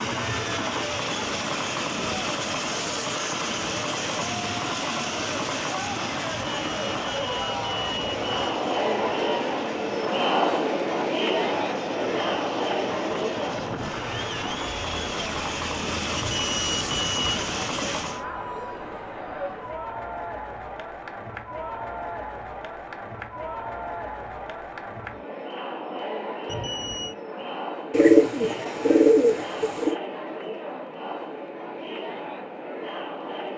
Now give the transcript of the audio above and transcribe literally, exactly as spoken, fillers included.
(no speech)